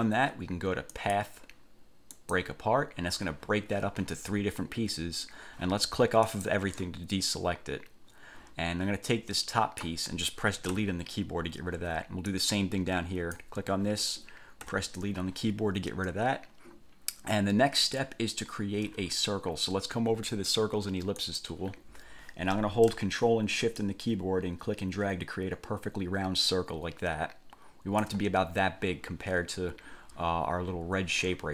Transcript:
On that, we can go to path break apart, and that's going to break that up into 3 different pieces. And let's click off of everything to deselect it. And I'm going to take this top piece and just press delete on the keyboard to get rid of that. And we'll do the same thing down here. Click on this, press delete on the keyboard to get rid of that. And the next step is to create a circle. So let's come over to the circles and ellipses tool. And I'm going to hold Control and Shift in the keyboard and click and drag to create a perfectly round circle like that. We want it to be about that big compared to our little red shape right